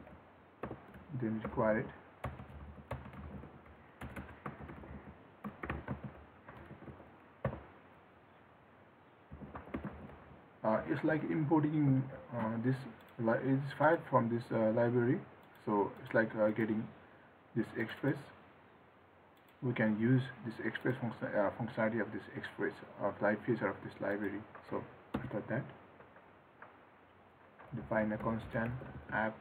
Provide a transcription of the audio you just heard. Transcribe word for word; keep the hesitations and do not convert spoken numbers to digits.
didn't require it. Uh, it's like importing uh, this it's file from this uh, library, so it's like uh, getting this express. We can use this express function, uh, functionality of this express of live feature of this library. So after that, define a constant app